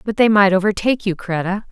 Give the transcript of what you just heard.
But they might overtake you, Greta.